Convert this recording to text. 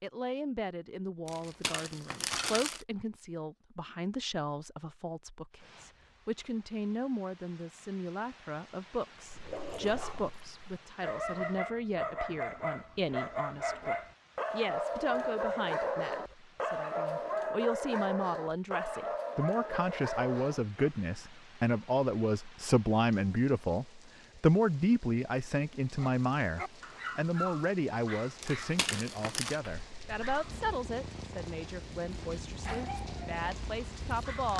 It lay embedded in the wall of the garden room, cloaked and concealed behind the shelves of a false bookcase, which contained no more than the simulacra of books. Just books with titles that had never yet appeared on any honest book. "Yes, but don't go behind it, Ned," said Eileen, "or you'll see my model undressing." The more conscious I was of goodness, and of all that was sublime and beautiful, the more deeply I sank into my mire, and the more ready I was to sink in it altogether. "That about settles it," said Major Flynn boisterously. "Bad place to cop a ball."